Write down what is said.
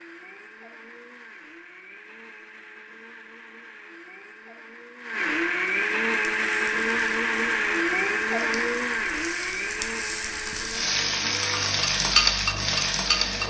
(no speech)